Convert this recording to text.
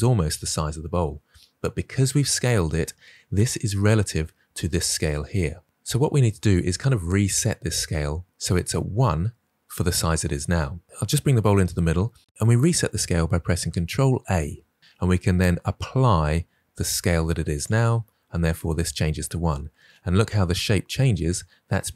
It's almost the size of the bowl. But because we've scaled it, this is relative to this scale here. So what we need to do is kind of reset this scale so it's at 1 for the size it is now. I'll just bring the bowl into the middle, and we reset the scale by pressing Ctrl-A, and we can then apply the scale that it is now, and therefore this changes to 1. And look how the shape changes. That's